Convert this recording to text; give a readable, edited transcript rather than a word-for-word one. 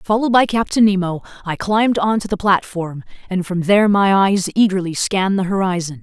Followed by Captain Nemo, I climbed onto the platform, and from there my eyes eagerly scanned the horizon.